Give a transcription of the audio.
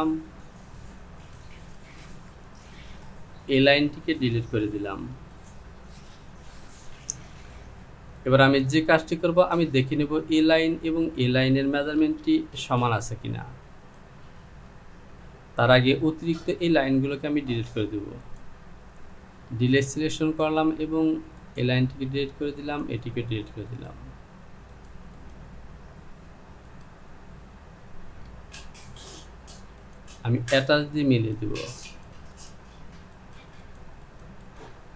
এই লাইনটিকে ডিলিট করে দিলাম। এবার আমি যে কাজটি করব, আমি দেখে নেব এই লাইন এবং এই লাইনের মেজারমেন্টটি সমান আছে কিনা। তার আগে অতিরিক্ত এই লাইনগুলোকে আমি ডিলিট করে দেব। ডিলিট সিলেকশন করলাম এবং এই লাইনটিকে ডিলিট করে দিলাম, এটিকে ডিলিট করে দিলাম। আমি অ্যাটাচ দিয়ে মিলিয়ে দেব।